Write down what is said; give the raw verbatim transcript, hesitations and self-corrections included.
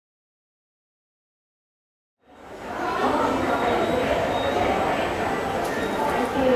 (no speech)